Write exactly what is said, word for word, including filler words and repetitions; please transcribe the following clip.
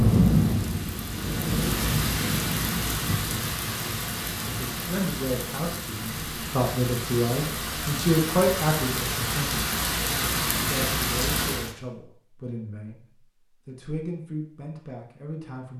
When the housekeeping thought with a T I, and she was quite happy with the thinking. She had trouble, but in vain. The twig and fruit bent back every time from